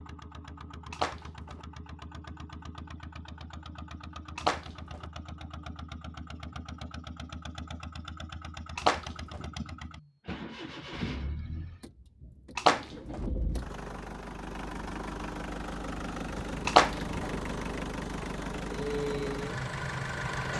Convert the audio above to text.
(no speech)